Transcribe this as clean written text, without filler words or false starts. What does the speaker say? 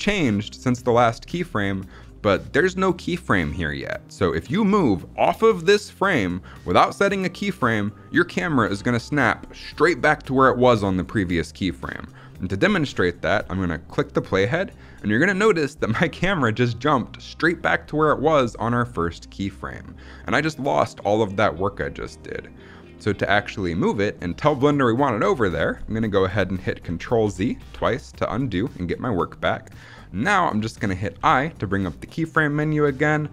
changed since the last keyframe, but there's no keyframe here yet. So if you move off of this frame without setting a keyframe, your camera is going to snap straight back to where it was on the previous keyframe. And to demonstrate that, I'm going to click the playhead, and you're going to notice that my camera just jumped straight back to where it was on our first keyframe. And I just lost all of that work I just did. So to actually move it and tell Blender we want it over there, I'm going to go ahead and hit Ctrl-Z twice to undo and get my work back. Now I'm just going to hit I to bring up the keyframe menu again,